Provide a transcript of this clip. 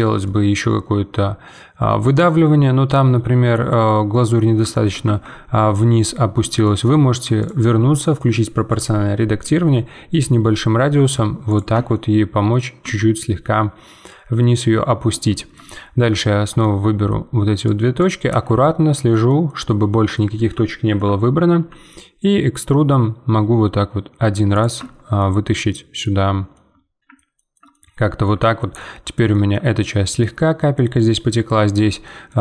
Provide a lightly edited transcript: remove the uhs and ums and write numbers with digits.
Хотелось бы еще какое-то выдавливание, но там, например, глазурь недостаточно вниз опустилась. Вы можете вернуться, включить пропорциональное редактирование и с небольшим радиусом вот так вот ей помочь чуть-чуть слегка вниз ее опустить. Дальше я снова выберу вот эти вот две точки, аккуратно слежу, чтобы больше никаких точек не было выбрано. И экструдом могу вот так вот один раз вытащить сюда. Как-то вот так вот. Теперь у меня эта часть слегка, капелька здесь потекла, здесь